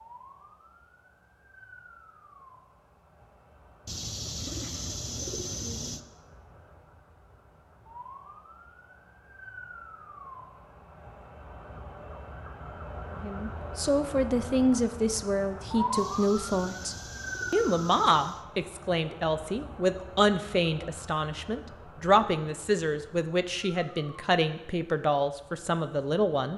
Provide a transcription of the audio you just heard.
So for the things of this world he took no thought. "Mamma!" exclaimed Elsie, with unfeigned astonishment, dropping the scissors with which she had been cutting paper dolls for some of the little ones.